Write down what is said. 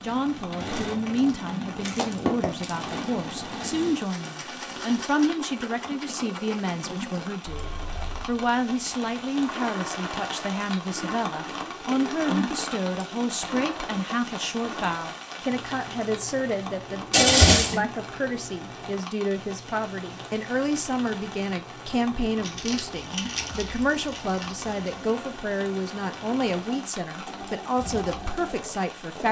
John Thorpe, who in the meantime had been giving orders about the horse, soon joined them, and from him she directly received the amends which were her due; for while he slightly and carelessly touched the hand of Isabella, on her he bestowed a whole scrape and half a short bow. Kennicott had asserted that the village's lack of courtesy is due to his poverty. In early summer began a campaign of boosting. The commercial club decided that Gopher Prairie was not only a wheat center, but also the perfect site for